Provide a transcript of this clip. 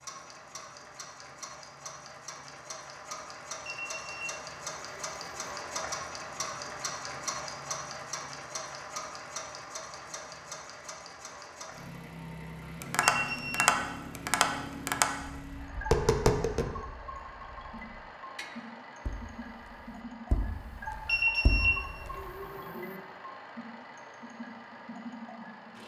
(no speech)